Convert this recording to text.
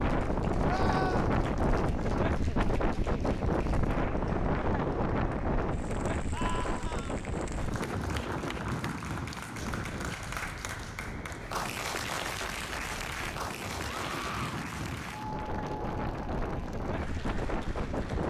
(no speech)